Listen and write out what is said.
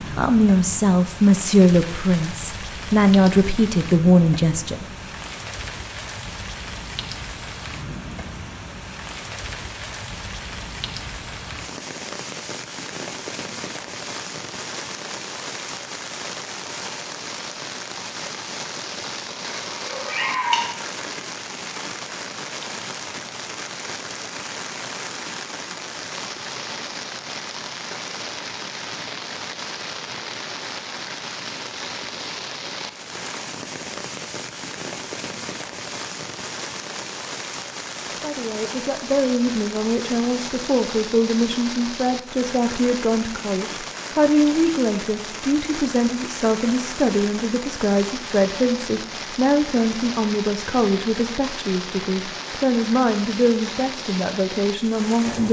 Calm yourself, Monsieur le Prince. Lanyard repeated the warning gesture. It was that very evening on which I once before fulfilled a mission from Fred, just after he had gone to college. Hardly a week later, duty presented itself in his study under the disguise of Fred Vincy, now returned from Omnibus College with his bachelor's degree. Turner's mind, doing his best in that vocation on one condition.